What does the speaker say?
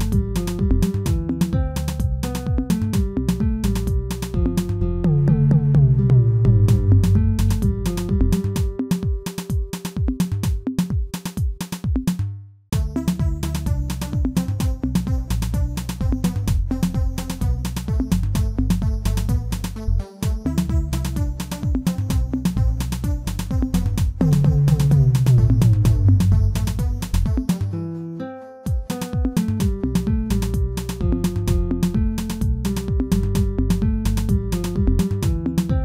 (no speech)